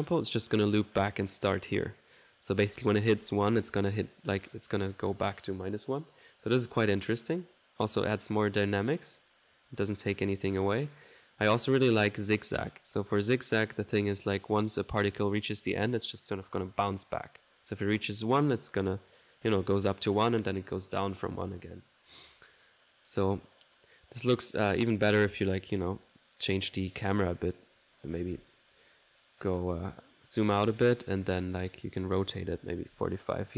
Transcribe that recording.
it's just going to loop back and start here. So basically when it hits 1, it's going to go back to -1. So this is quite interesting. Also adds more dynamics. It doesn't take anything away. I also really like zigzag. So for zigzag, the thing is like once a particle reaches the end, it's just sort of going to bounce back. So if it reaches 1, it's going to, you know, it goes up to 1 and then it goes down from 1 again. So this looks even better if you like, you know, change the camera a bit and maybe go zoom out a bit, and then like you can rotate it maybe 45